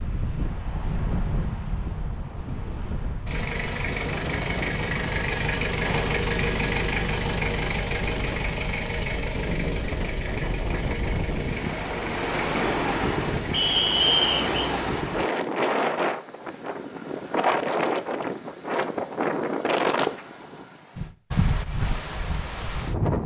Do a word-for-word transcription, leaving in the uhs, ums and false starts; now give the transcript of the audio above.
(no speech)